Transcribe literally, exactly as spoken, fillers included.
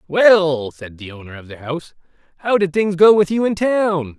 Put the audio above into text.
"Well," said the owner of the house, "how did things go with you in town?"